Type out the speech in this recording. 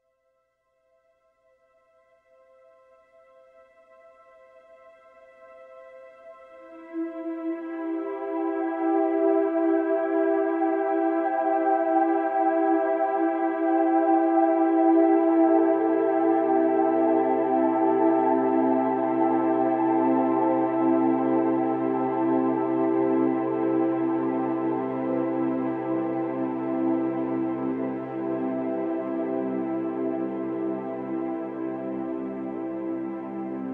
(no speech)